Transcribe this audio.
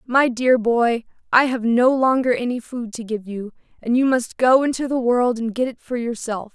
My dear boy, I have no longer any food to give you, and you must go into the world and get it for yourself.